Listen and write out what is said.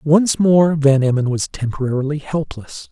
Once more, Van Emmen was temporarily helpless.